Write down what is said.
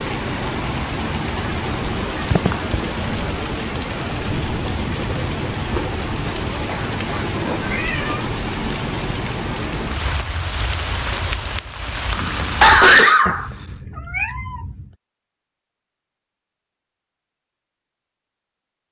(no speech)